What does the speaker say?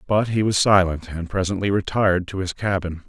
But he was silent, and presently retired to his cabin.